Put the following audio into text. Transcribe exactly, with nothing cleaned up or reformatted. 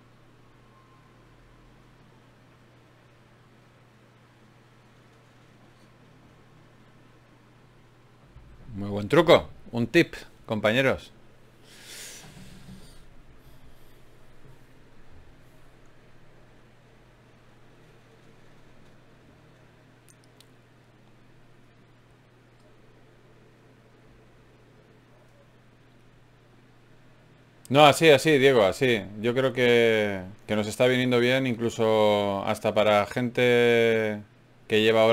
Muy buen truco, un tip, compañeros. No, así, así, Diego, así. Yo creo que, que nos está viniendo bien, incluso hasta para gente que lleva ahora